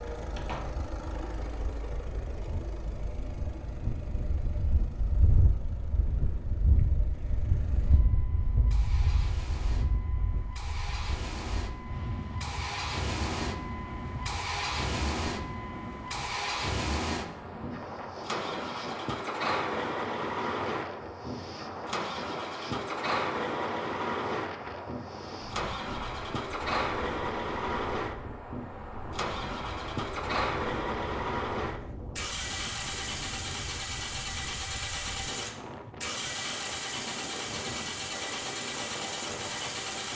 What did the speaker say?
(no speech)